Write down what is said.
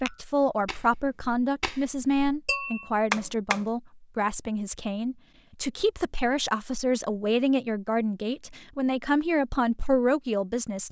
respectful or proper conduct, Mrs. Mann?" inquired Mr. Bumble, grasping his cane. "To keep the parish officers awaiting at your garden gate when they come here upon parochial business